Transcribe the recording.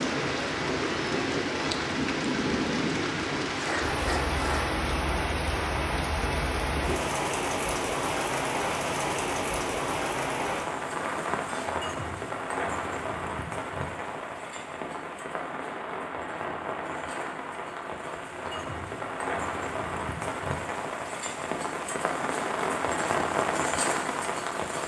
(no speech)